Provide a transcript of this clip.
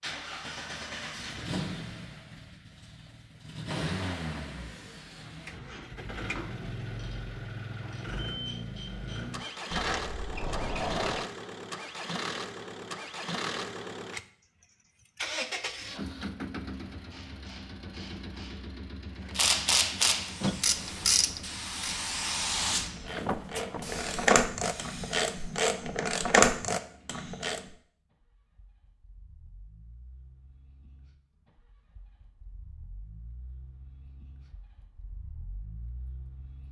(no speech)